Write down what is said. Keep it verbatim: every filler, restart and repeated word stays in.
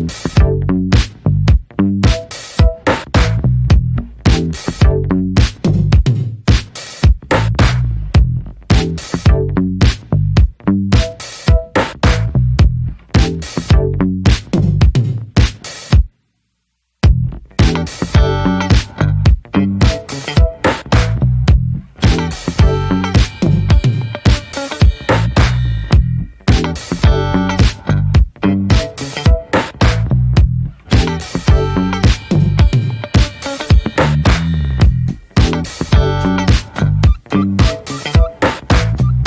(no speech)